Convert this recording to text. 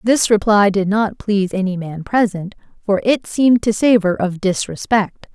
This reply did not please any man present, for it seemed to savor of disrespect.